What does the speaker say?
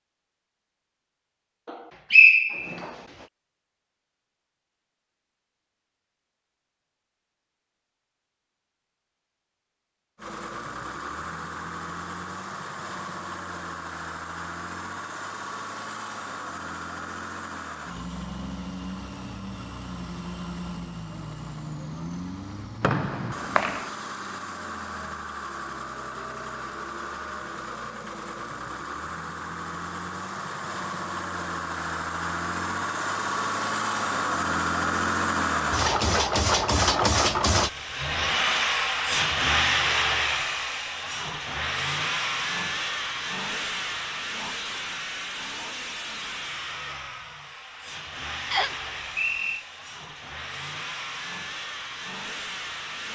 (no speech)